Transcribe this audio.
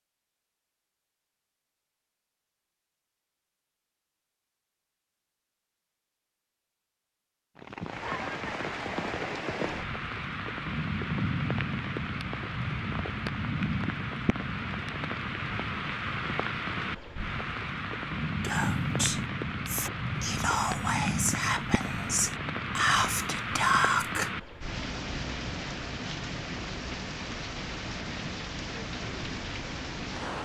It always happens after dark.